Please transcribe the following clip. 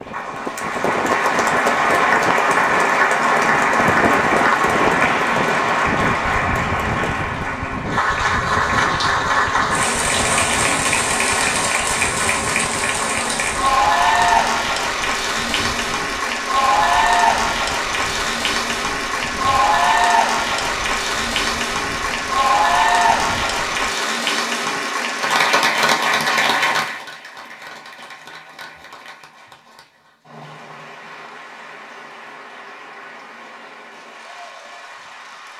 (no speech)